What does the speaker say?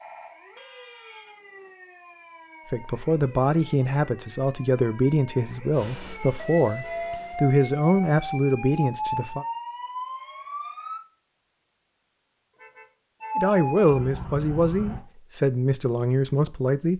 Before the body he inhabits is altogether obedient to his will, before, through his own absolute obedience to the Father. "I will, Miss Fuzzy Wuzzy," said Mr. Longears most politely.